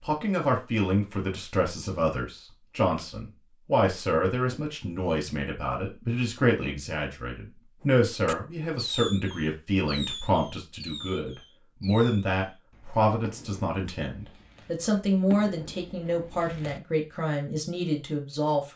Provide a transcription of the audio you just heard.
Talking of our feeling for the distresses of others. Johnson. Why, sir, there is much noise made about it, but it is greatly exaggerated. No, sir, we have a certain degree of feeling to prompt us to do good. More than that, Providence does not intend. That something more than taking no part in that great crime is needed to absolve